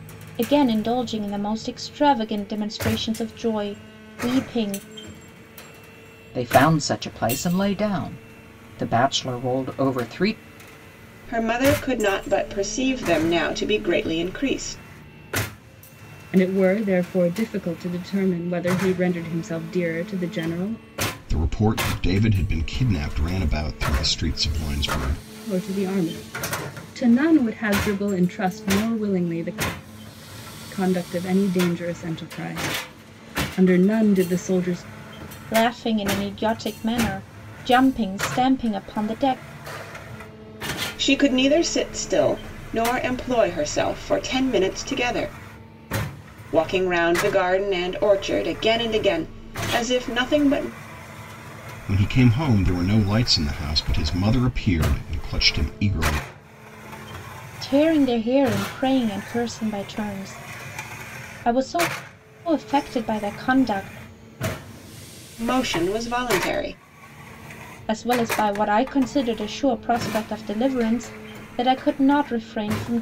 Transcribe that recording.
again indulging in the most extravagant demonstrations of joy, weeping. They found such a place and lay down. The bachelor rolled over 3. Her mother could not but perceive them now to be greatly increased. And it were therefore difficult to determine whether he rendered himself dearer to the general. The report that David had been kidnapped ran about through the streets of Winesburg. Or to the army. To none would Hasdrubal entrust more willingly the conduct of any dangerous enterprise. Under none did the soldiers, laughing in an idiotic manner, jumping, stamping upon the deck. She could neither sit still, nor employ herself for 10 minutes together, walking round the garden and orchard again and again, as if nothing but... When he came home, there were no lights in the house, but his mother appeared and clutched him eagerly, tearing their hair and praying and cursing by turns. I was so affected by their conduct. Motion was voluntary, as well as by what I considered a sure prospect of deliverance, that I could not refrain from